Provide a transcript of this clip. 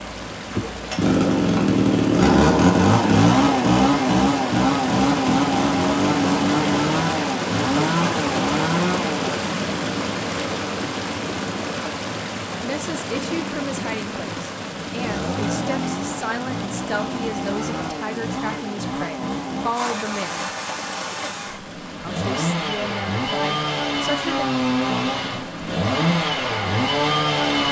Nessus issued from his hiding place, and, with steps silent and stealthy as those of a tiger tracking his prey, followed them in. "I'll chase," the old man replied. "Such are the